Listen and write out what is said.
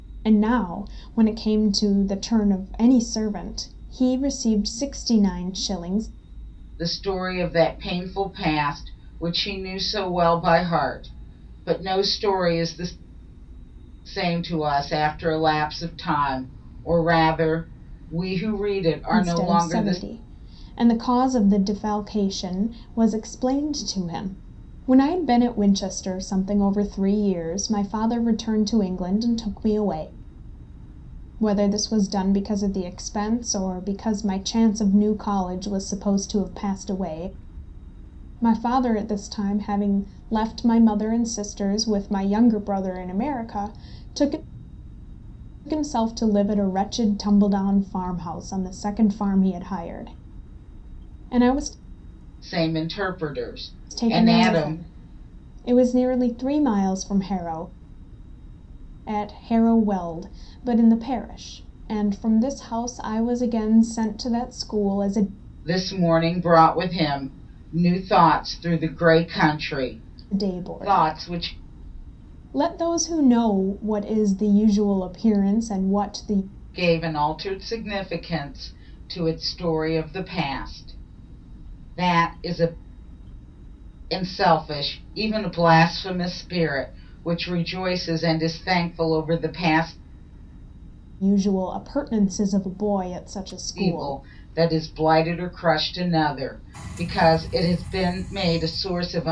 And now, when it came to the turn of any servant, he received 69 shillings. The story of that painful past, which he knew so well by heart. But no story is the same to us after a lapse of time, or rather, we who read it are no longer 70. And the cause of the defalcation was explained to him. When I had been at Winchester something over 3 years, my father returned to England and took me away. Whether this was done because of the expense, or because my chance of New College was supposed to have passed away, my father at this time, having left my mother and sisters with my younger brother in America, took himself to live at a wretched tumble-down farmhouse on the second farm he had hired. And I was same interpreters. And Adam. It was nearly 3 miles from Harrow, at Harrow Weald, but in the parish. And from this house I was again sent to that school as a this morning brought with him new thoughts through the grey country. Day boy. Thoughts which... Let those who know what is the usual appearance and what the... gave an altered significance to its story of the past. That is a selfish, even a blasphemous spirit, which rejoices and is thankful over the past usual appurtenances of a boy at such a school. Evil that has blighted or crushed another, because it has been made a source of